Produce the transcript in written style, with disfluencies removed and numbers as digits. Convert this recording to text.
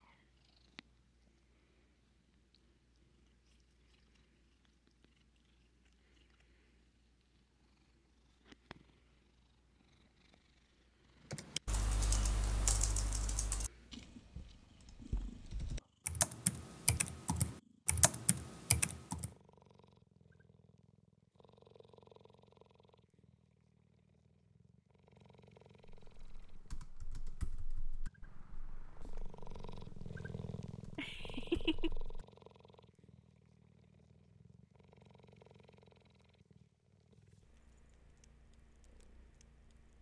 (no speech)